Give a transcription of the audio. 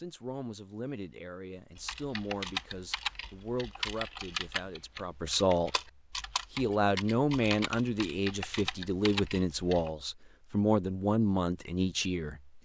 Since Rome was of limited area, and still more because the world corrupted without its proper salt, he allowed no man under the age of 50 to live within its walls for more than 1 month in each year.